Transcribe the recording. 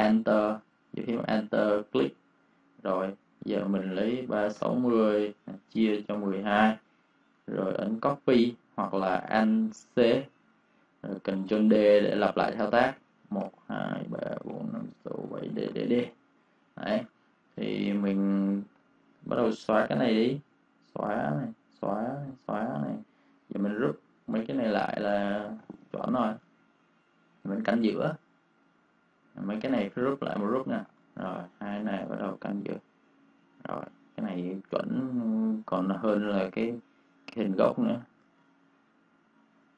Enter, chữ phím Enter, click. Rồi giờ mình lấy 360 chia cho 12, rồi ấn copy hoặc là Alt C, rồi Ctrl D để lặp lại thao tác 1 2 3 4 5 6 7 D. Đấy, thì mình bắt đầu xóa cái này đi, xóa này. Giờ mình rút mấy cái này lại là chuẩn rồi. Mình canh giữa, mấy cái này phải rút lại một rút nè. Rồi hai này bắt đầu canh giữa. Rồi cái này chuẩn còn hơn là cái hình gốc nữa.